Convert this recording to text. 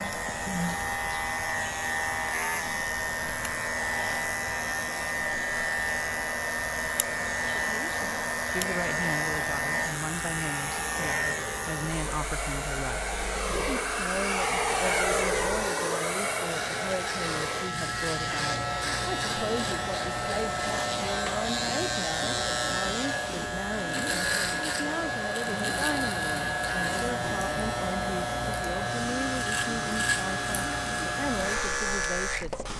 Give the right hand to the daughter, and one by manners as man offered him her right. I suppose you've got the slave catching on your own page now. Marrying, sleep marrying, and now you can have everything going in the world. And your apartment on his field for me will issue in Cypher. And those are the